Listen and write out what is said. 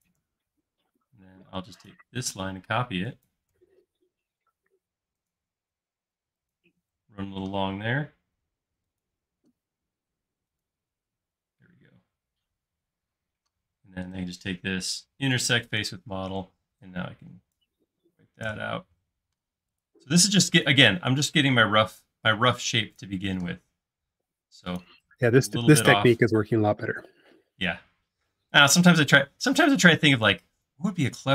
And then I'll just take this line and copy it. Run a little long there. There we go. And then I can just take this intersect face with model, and now I can wipe that out. So this is just, again, I'm just getting my rough shape to begin with. So yeah, this technique is working a lot better. Yeah. Sometimes I try to think of like, what would be a clever